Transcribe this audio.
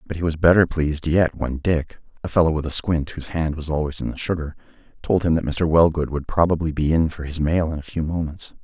But he was better pleased yet when Dick, a fellow with a squint whose hand was always in the sugar, told him that Mr. Wellgood would probably be in for his mail in a few moments.